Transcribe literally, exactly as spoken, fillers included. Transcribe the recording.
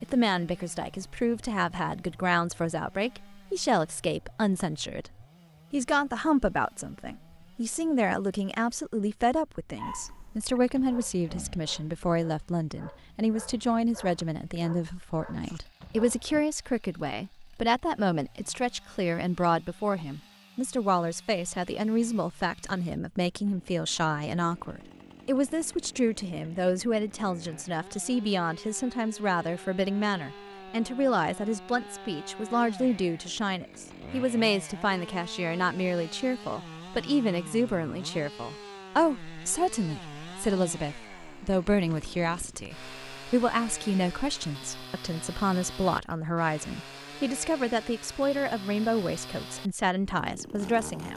If the man Bickersdyke is proved to have had good grounds for his outbreak, he shall escape uncensured. He's got the hump about something. He's sitting there looking absolutely fed up with things. Mister Wickham had received his commission before he left London, and he was to join his regiment at the end of a fortnight. It was a curious, crooked way, but at that moment it stretched clear and broad before him. Mister Waller's face had the unreasonable effect on him of making him feel shy and awkward. It was this which drew to him those who had intelligence enough to see beyond his sometimes rather forbidding manner, and to realize that his blunt speech was largely due to shyness. He was amazed to find the cashier not merely cheerful, but even exuberantly cheerful. "Oh, certainly," said Elizabeth, though burning with curiosity. "We will ask you no questions." Reluctance upon this blot on the horizon, he discovered that the exploiter of rainbow waistcoats and satin ties was addressing him.